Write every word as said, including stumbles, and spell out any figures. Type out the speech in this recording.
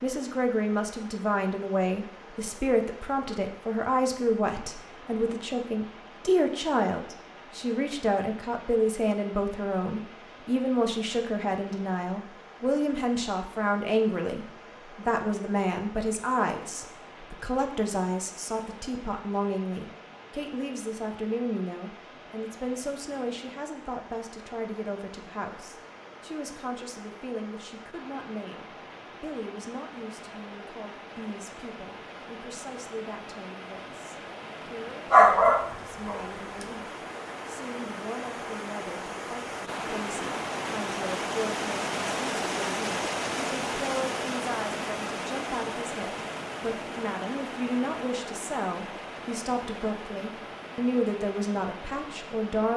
Missus Gregory must have divined, in a way, the spirit that prompted it, for her eyes grew wet, and with a choking, "Dear child," she reached out and caught Billy's hand in both her own, even while she shook her head in denial. William Henshaw frowned angrily. That was the man, but his eyes, the collector's eyes, sought the teapot longingly. "Kate leaves this afternoon, you know, and it's been so snowy she hasn't thought best to try to get over to the house." She was conscious of a feeling which she could not name. Billy was not used to being called "these people" in precisely that tone of voice. Pale, small, and relief, seemed worn up the leather to fight with frenzy, trying to let four hands excuses for him. His pale, king's eyes began to jump out of his head. "But, madam, if you do not wish to sell—" He stopped abruptly. He knew that there was not a patch or darn